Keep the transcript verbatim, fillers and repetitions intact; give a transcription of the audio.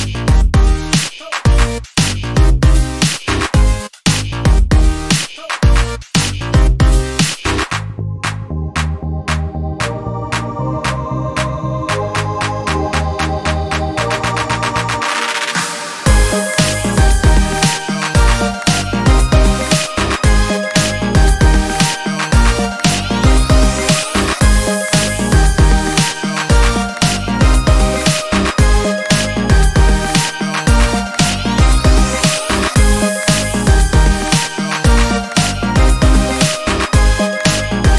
(no speech)